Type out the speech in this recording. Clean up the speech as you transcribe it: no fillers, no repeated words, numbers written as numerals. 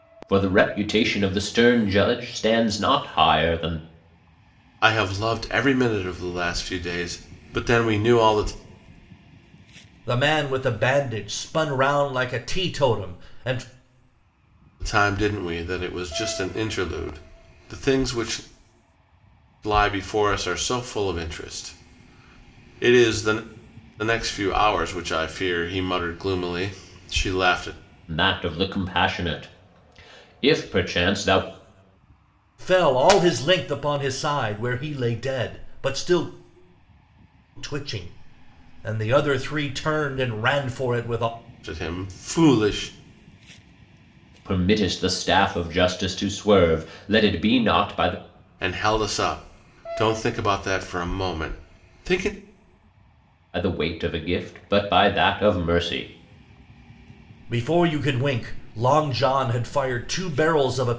For the reputation of the stern judge stands not higher than... I have loved every minute of the last few days, but then we knew all the... The man with the bandage spun round like a teetotum, and... Time, didn't we, that it was just an interlude? The things which lie before us are so full of interest. It is the next few hours which I fear, he muttered gloomily. She laughed at that of the compassionate. If perchance thou... Fell all his length upon his side, where he lay dead, but still twitching, and the other three turned and ran for it with all... At him, foolish... Permittest the staff of justice to swerve, let it be not by the... And held us up. Don't think about that for a moment. Think it... By the weight of a gift, but by that of mercy. Before you could wink, Long John had fired 2 barrels of a